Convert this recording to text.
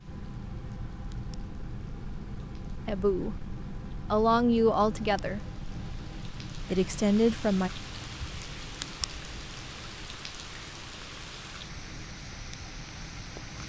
Abu. Along you altogether. It extended from my...